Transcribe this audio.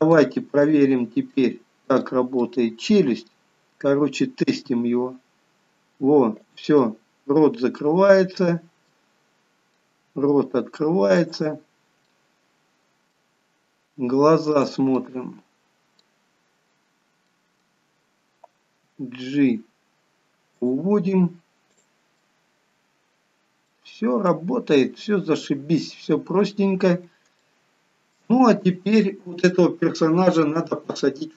Давайте проверим теперь, как работает челюсть. Короче, тестим его. Вот, все, рот закрывается, рот открывается. Глаза смотрим. G уводим. Все работает, все зашибись, все простенько. Ну а теперь вот этого персонажа надо посадить